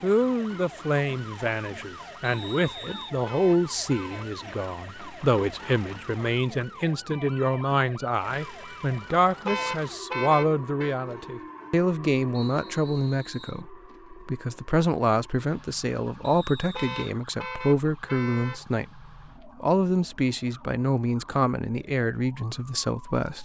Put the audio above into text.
Soon the flame vanishes, and with it the whole scene is gone, though its image remains an instant in your mind's eye when darkness has swallowed the reality. The sale of game will not trouble New Mexico, because the present laws prevent the sale of all protected game except plover, curlew, and snipe, all of them species by no means common in the arid regions of the Southwest.